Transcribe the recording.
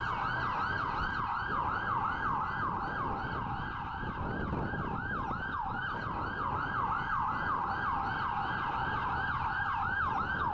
(no speech)